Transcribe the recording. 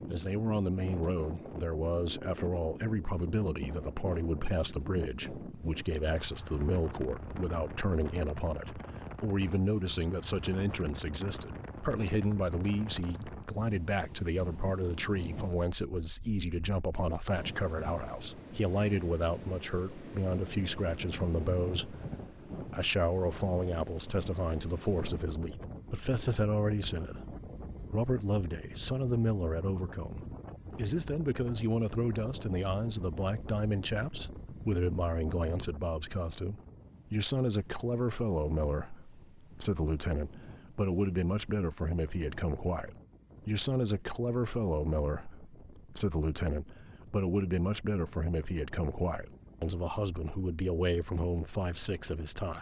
As they were on the main road, there was, after all, every probability that the party would pass the bridge, which gave access to the mill court, without turning in upon it, or even noticing that such an entrance existed. Partly hidden by the leaves, he glided back to the other part of the tree from whence it was easy to jump upon a thatch-covered outhouse. He alighted without much hurt, beyond a few scratches from the boughs, a shower of falling apples testifying to the force of his leap. But Festus had already seen it. Robert Loveday, son of the miller at Overcombe. Is this then because you want to throw dust in the eyes of the Black Diamond chaps? With an admiring glance at Bob's costume. Your son is a clever fellow, Miller, said the lieutenant, but it would have been much better for him if he had come quiet. Your son is a clever fellow, Miller, said the lieutenant, but it would have been much better for him if he had come quiet. Of a husband who would be away from home 5/6 of his time.